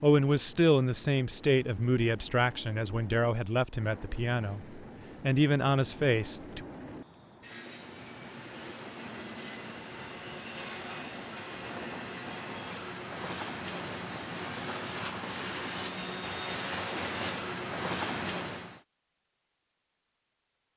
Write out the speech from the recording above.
Owen was still in the same state of moody abstraction as when Darrow had left him at the piano, and even Anna's face,